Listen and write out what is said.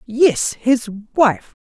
Yes, his wife.